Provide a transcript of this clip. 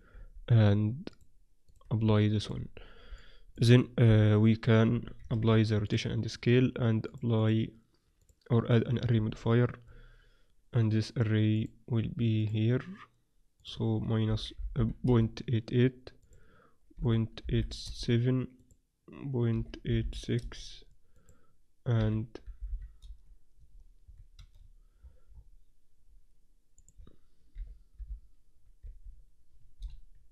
and apply this one. Then we can apply the rotation and the scale, and apply or add an array modifier, and this array will be here, so minus 0.88, 0.87, 0.86, and